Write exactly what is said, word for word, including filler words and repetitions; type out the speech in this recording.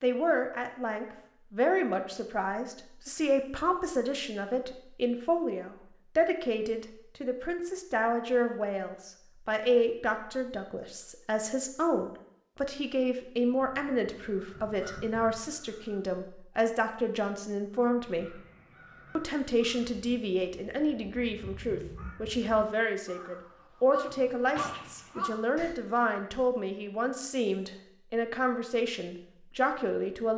They were, at length, very much surprised to see a pompous edition of it in folio, dedicated to the Princess Dowager of Wales by a Doctor Douglas as his own, but he gave a more eminent proof of it in our sister kingdom, as Doctor Johnson informed me. No temptation to deviate in any degree from truth, which he held very sacred, or to take a license, which a learned divine told me he once seemed, in a conversation, jocularly to